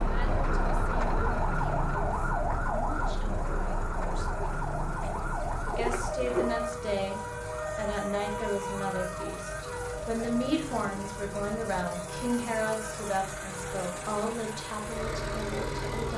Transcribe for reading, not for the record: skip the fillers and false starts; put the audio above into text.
Guests stayed the next day, and at night there was another feast. When the mead horns were going around, King Herod stood up and spoke. All lived happily together.